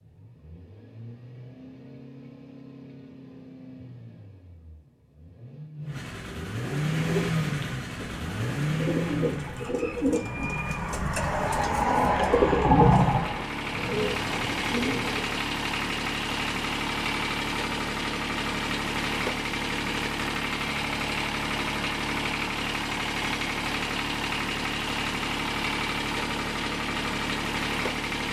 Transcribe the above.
(no speech)